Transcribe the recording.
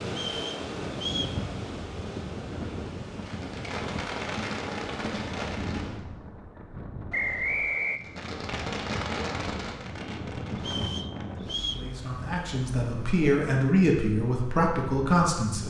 Actions that appear and reappear with practical constancy.